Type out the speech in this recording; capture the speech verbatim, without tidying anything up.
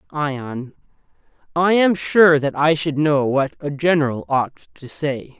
Ion. I am sure that I should know what a general ought to say.